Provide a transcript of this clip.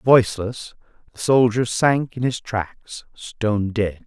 Voiceless, the soldier sank in his tracks, stone dead.